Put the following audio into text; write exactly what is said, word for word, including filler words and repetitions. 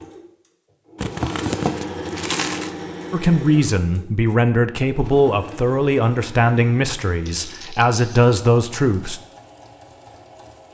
Nor can reason be rendered capable of thoroughly understanding mysteries as it does those truths.